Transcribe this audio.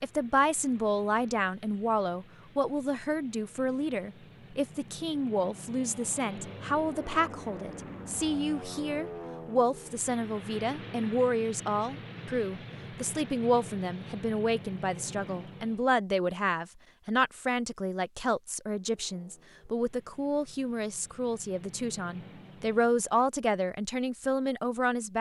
If the bison bull lie down and wallow, what will the herd do for a leader? If the king wolf lose the scent, how will the pack hold it? See you here, Wolf, the son of Ovida, and warriors all? True, the sleeping wolf in them had been awakened by the struggle, and blood they would have, and not frantically like Celts or Egyptians, but with the cool, humorous cruelty of the Teuton. They rose all together, and turning Philemon over on his back,